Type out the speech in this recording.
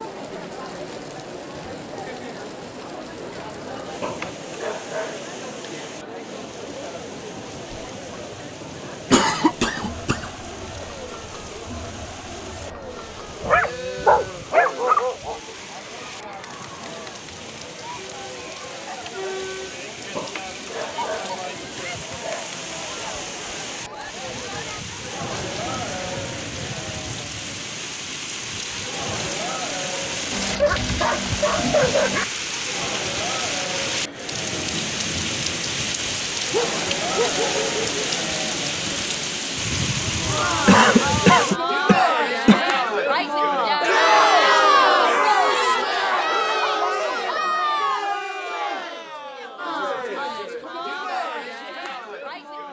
(no speech)